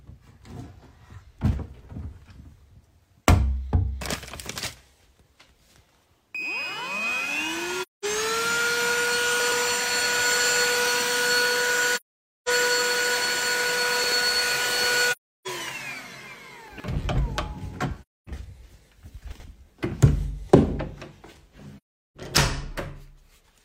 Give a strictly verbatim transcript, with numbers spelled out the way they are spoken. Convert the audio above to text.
(no speech)